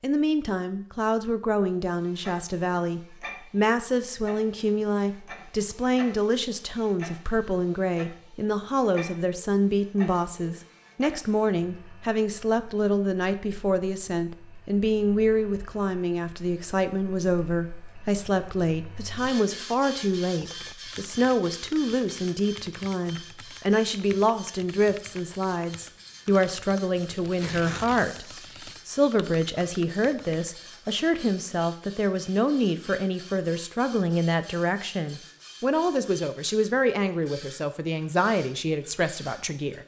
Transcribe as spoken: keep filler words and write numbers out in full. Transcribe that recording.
In the meantime, clouds were growing down in Shasta Valley, massive swelling cumuli displaying delicious tones of purple and gray in the hollows of their sun-beaten bosses. Next morning, having slept little the night before the ascent, and being weary with climbing after the excitement was over, I slept late. The time was far too late. The snow was too loose and deep to climb, and I should be lost in drifts and slides. You are struggling to win her heart. Silverbridge, as he heard this, assured himself that there was no need for any further struggling in that direction. When all this was over, she was very angry with herself for the anxiety she had expressed about Tregear.